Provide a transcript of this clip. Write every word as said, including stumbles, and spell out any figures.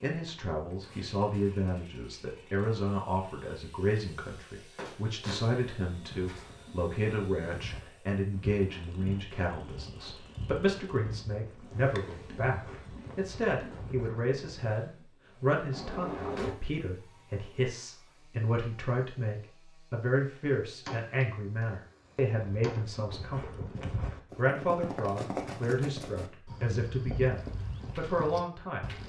In his travels, he saw the advantages that Arizona offered as a grazing country, which decided him to locate a ranch and engage in the range cattle business. But Mister Greensnake never looked back. Instead, he would raise his head, run his tongue out at Peter, and hiss in what he tried to make a very fierce and angry manner. They had made themselves comfortable. Grandfather Frog cleared his throat as if to begin, but for a long time